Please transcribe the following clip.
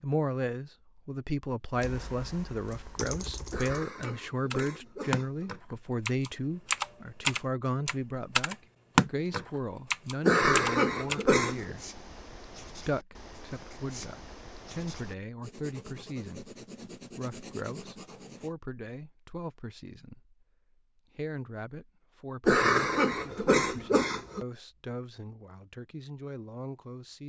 The moral is, will the people apply this lesson to the ruffed grouse, quail, and shorebirds generally, before they too are too far gone to be brought back? Gray squirrel, none per day or per year. Duck, except wood duck, 10 per day or 30 per season. Ruffed grouse, 4 per day, 12 per season. Hare and rabbit, 4 per day, 12 per season. Doves and wild turkeys enjoy long close seasons.